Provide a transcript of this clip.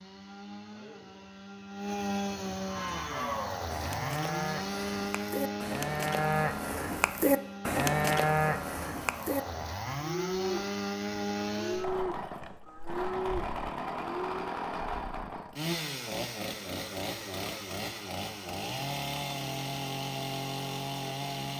(no speech)